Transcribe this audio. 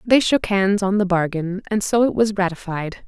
They shook hands on the bargain, and so it was ratified.